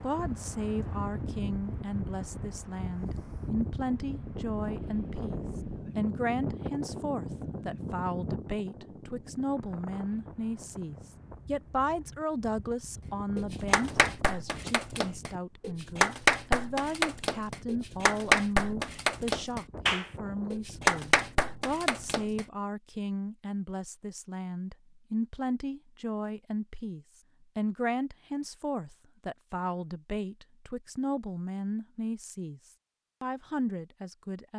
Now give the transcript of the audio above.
God save our King, and bless this land in plenty, joy, and peace, and grant henceforth that foul debate 'twixt noble men may cease. Yet bides Earl Douglas on the bent, as chieftain stout and good, as valiant captain all unmoved, the shock he firmly stood. God save our King, and bless this land in plenty, joy, and peace, and grant henceforth that foul debate 'twixt noble men may cease. 500 as good as